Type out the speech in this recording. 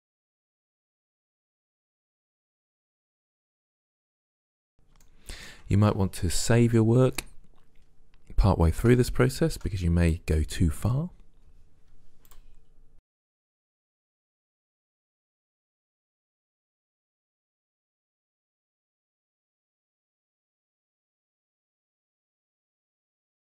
You might want to save your work partway through this process because you may go too far.